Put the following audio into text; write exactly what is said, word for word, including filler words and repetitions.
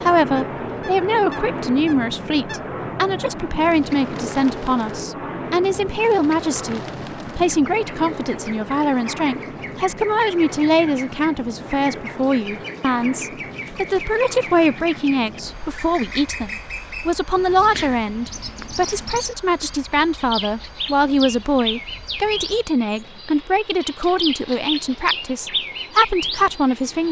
However, they have now equipped a numerous fleet and are just preparing to make a descent upon us. And His Imperial Majesty, placing great confidence in your valour and strength, has commanded me to lay this account of his affairs before you, and that the primitive way of breaking eggs before we eat them was upon the larger end, but His present Majesty's grandfather, while he was a boy, going to eat an egg and break it according to the ancient practice, happened to cut one of his fingers.